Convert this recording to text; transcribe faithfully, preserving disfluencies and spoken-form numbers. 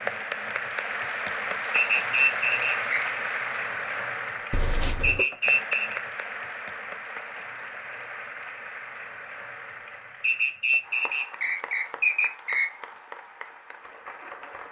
(no speech)